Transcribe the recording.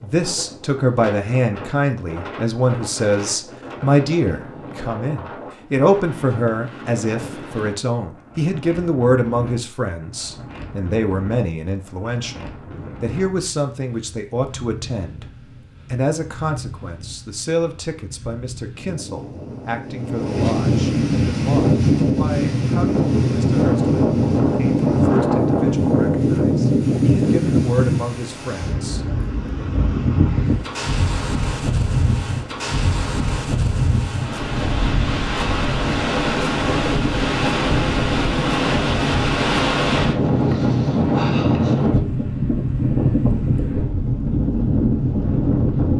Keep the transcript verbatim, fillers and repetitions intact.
This took her by the hand kindly, as one who says, "My dear, come in." It opened for her as if for its own. He had given the word among his friends, and they were many and influential, that here was something which they ought to attend, and as a consequence, the sale of tickets by Mister Kinsel, acting for the lodge, and the lodge, why, how did Mister Hurstman came from the first individual recognized? He had given the word among his friends.